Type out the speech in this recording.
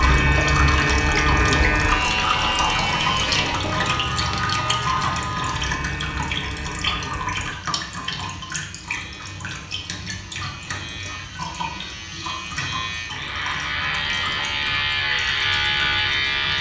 (no speech)